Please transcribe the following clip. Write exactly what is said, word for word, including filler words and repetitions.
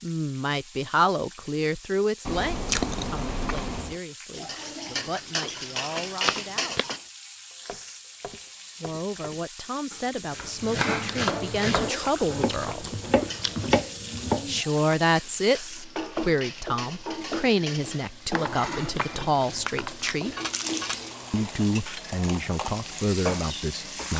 "Might be hollow clear through its length," Tom explained seriously. "The butt might be all rotted out." Moreover, what Tom said about the smoking tree began to trouble the girl. "Sure that's it?" queried Tom, craning his neck to look up into the tall, straight tree. "You two, and we shall talk further about this